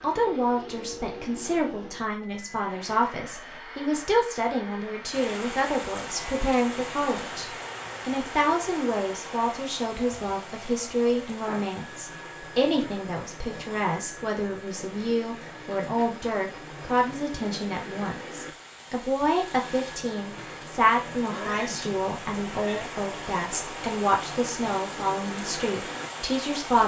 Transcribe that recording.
Although Walter spent considerable time in his father's office, he was still studying under a tutor with other boys, preparing for college. In 1,000 ways Walter showed his love of history and romance. Anything that was picturesque, whether it was a view or an old dirk, caught his attention at once. A boy of 15 sat in a high stool at an old oak desk, and watched the snow falling in the street. Teachers fought